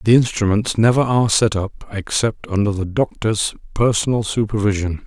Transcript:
The instruments never are set up except under the doctor's personal supervision.